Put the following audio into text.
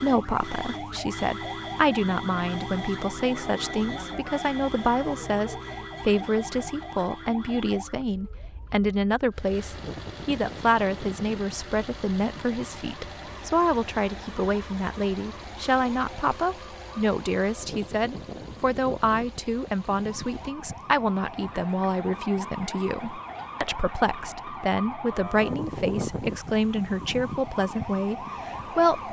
"No, papa," she said, "I do not mind when people say such things, because I know the Bible says, 'Favor is deceitful, and beauty is vain,' and in another place, 'He that flattereth his neighbor spreadeth a net for his feet.' So I will try to keep away from that lady. Shall I not, papa?" "No, dearest," he said, "for though I, too, am fond of sweet things, I will not eat them while I refuse them to you." Much perplexed, then, with a brightening face, exclaimed in her cheerful, pleasant way, "Well!